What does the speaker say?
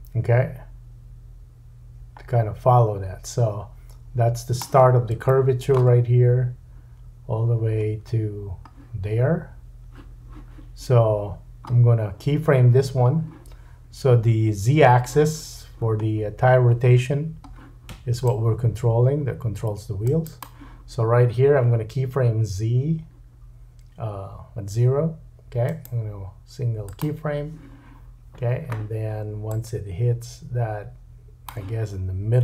okay, to kind of follow that. So that's the start of the curvature right here all the way to there. So I'm going to keyframe this one. So the z-axis for the tire rotation is what we're controlling, that controls the wheels. So right here I'm going to keyframe z at 0. Okay, I'm going to single keyframe. Okay, and then once it hits that, I guess in the middle